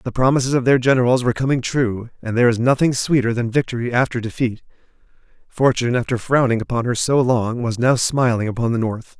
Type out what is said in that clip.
The promises of their generals were coming true, and there is nothing sweeter than victory after defeat. Fortune, after frowning upon her so long, was now smiling upon the north.